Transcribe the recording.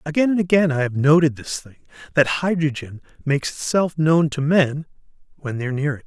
Again and again I have noted this thing, that hydrogen makes itself known to men when they're near it.